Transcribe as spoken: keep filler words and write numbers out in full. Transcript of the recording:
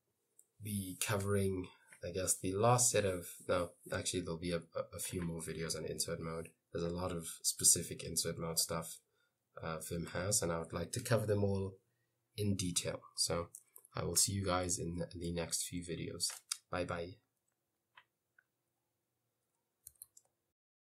be covering, I guess, the last set of, no, actually there'll be a, a few more videos on insert mode. There's a lot of specific insert mode stuff uh, Vim has, and I would like to cover them all in detail. So I will see you guys in the next few videos. Bye bye.